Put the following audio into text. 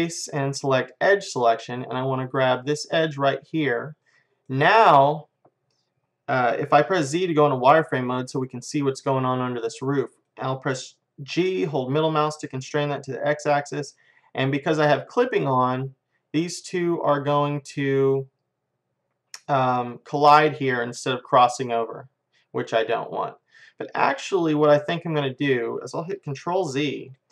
and select edge selection, and I want to grab this edge right here. Now if I press Z to go into wireframe mode so we can see what's going on under this roof, I'll press G, hold middle mouse to constrain that to the x-axis, and because I have clipping on, these two are going to collide here instead of crossing over, which I don't want. But actually what I think I'm going to do is I'll hit Control Z,